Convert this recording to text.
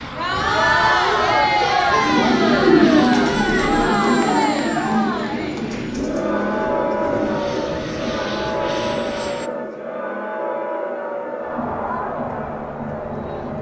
(no speech)